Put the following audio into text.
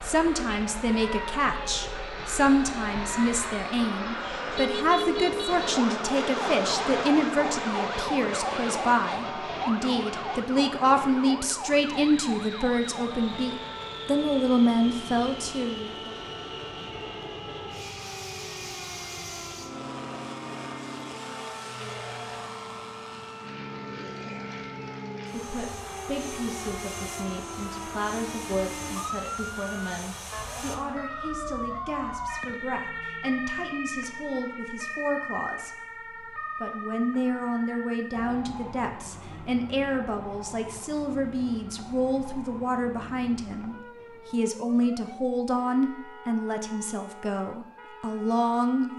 Sometimes they make a catch, sometimes miss their aim, but have the good fortune to take a fish that inadvertently appears close by. Indeed, the bleak often leaps straight into the bird's open beak. Then the little man fell to. He put big pieces of this meat into platters of wood and set it before the men. The otter hastily gasps for breath and tightens his hold with his foreclaws. But when they are on their way down to the depths, and air bubbles like silver beads roll through the water behind him, he is only to hold on and let himself go. A long,